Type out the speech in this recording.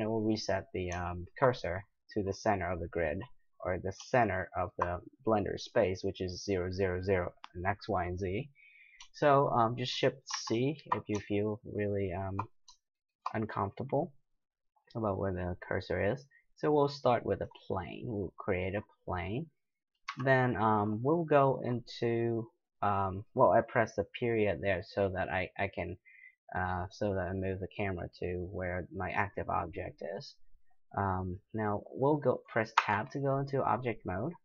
It will reset the cursor to the center of the grid, or the center of the Blender space, which is 0, 0, 0, and X, Y, and Z. So just Shift C if you feel really uncomfortable about where the cursor is. So we'll start with a plane. We'll create a plane. Then we'll go into well, I press the period there so that I can so that I move the camera to where my active object is. Now we'll press Tab to go into object mode.